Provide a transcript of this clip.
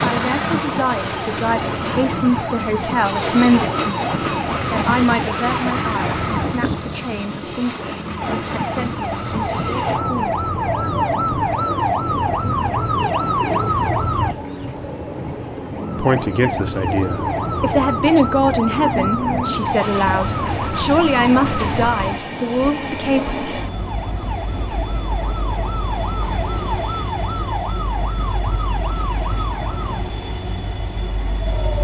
I therefore desired the driver to hasten to the hotel recommended to me, that I might avert my eyes and snap the chain of thinking which had sent me into all the corners of the earth. Points against this idea. If there had been a God in heaven, she said aloud, surely I must have died. The wolves became...